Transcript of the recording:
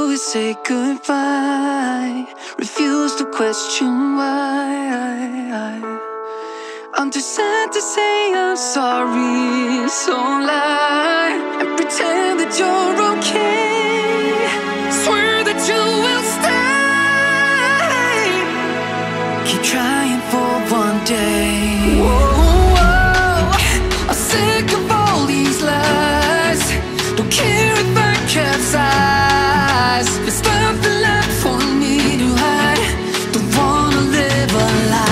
We say goodbye, refuse to question why. I'm too sad to say I'm sorry, so lie and pretend that you're okay. Swear that you will stay. Keep trying for one day. Whoa, whoa. I'm sick of all these lies. Don't care if I capsize. There's nothing left for me to hide. Don't wanna live a lie.